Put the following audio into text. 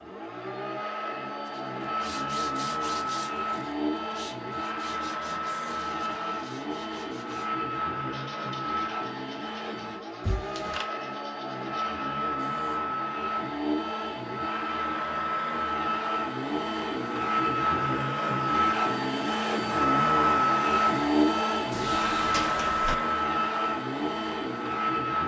(no speech)